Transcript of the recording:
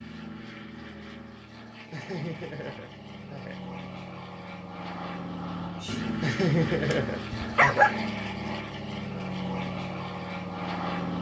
Okay.